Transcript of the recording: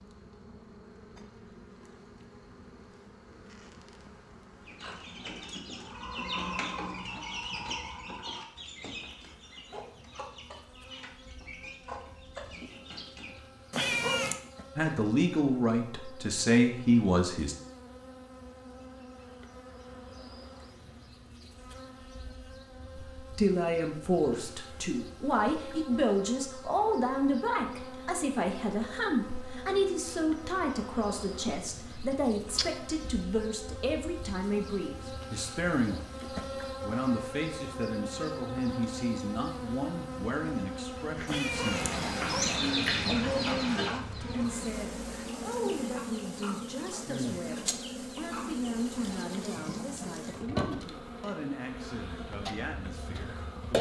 Had the legal right to say he was his. Till I am forced to. Why, it bulges all down the back, as if I had a hump, and it is so tight across the chest that I expect it to burst every time I breathe. Despairingly, when on the faces that encircle him he sees not one wearing an expression of sympathy. A woman laughed and said, "Oh, that will do just as well," and began to run down the side of the mountain. But an accident of the atmosphere